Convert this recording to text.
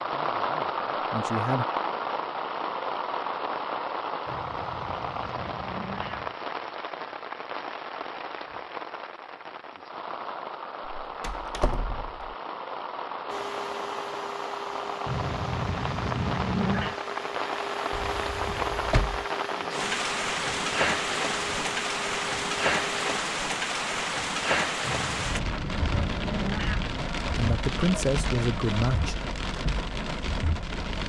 Entry ahead. But the Princess was a good match.